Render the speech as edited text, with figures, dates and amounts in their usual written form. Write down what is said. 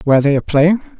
where they are playing.